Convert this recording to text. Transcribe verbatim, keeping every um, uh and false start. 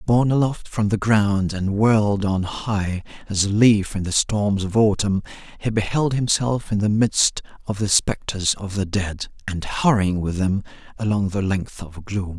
borne aloft from the ground and whirled on high as a leaf in the storms of autumn, he beheld himself in the midst of the spectres of the dead, and hurrying with them along the length of gloom.